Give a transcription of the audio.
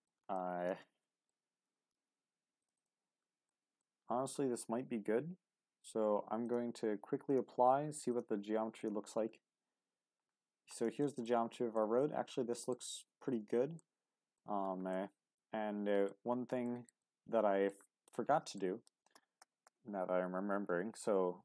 Honestly, this might be good. So I'm going to quickly apply and see what the geometry looks like. So here's the geometry of our road. Actually, this looks pretty good. One thing that I forgot to do, now that I'm remembering, so